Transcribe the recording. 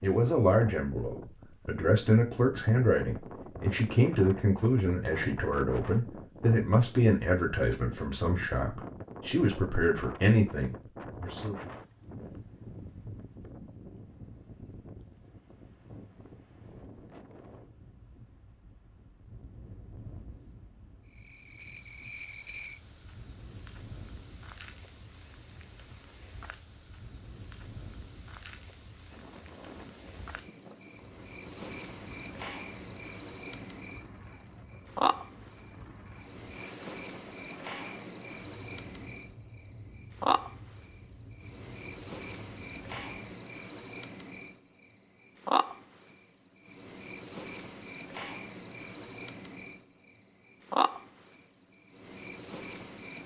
It was a large envelope, addressed in a clerk's handwriting, and she came to the conclusion, as she tore it open, that it must be an advertisement from some shop. She was prepared for anything, or so she...